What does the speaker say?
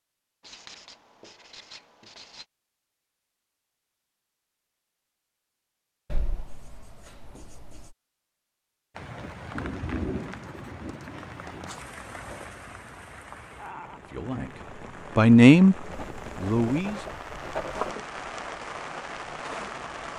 If you like. By name, Louise